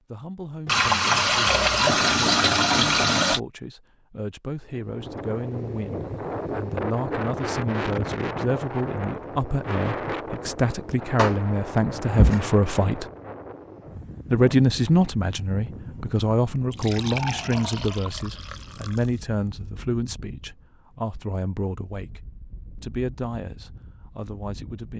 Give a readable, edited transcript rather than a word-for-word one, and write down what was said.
The humble homesteaders torches urged both heroes to go in and win, and the lark and other singing birds were observable in the upper air, ecstatically carolling their thanks to heaven for a fight. The readiness is not imaginary, because I often recall long strings of the verses and many turns of the fluent speech after I am broad awake. To be a dyer's, otherwise it would have been